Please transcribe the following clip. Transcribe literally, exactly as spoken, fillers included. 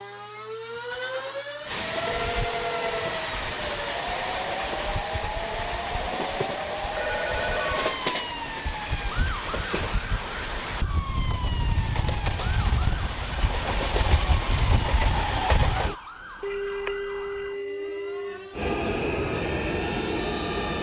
(no speech)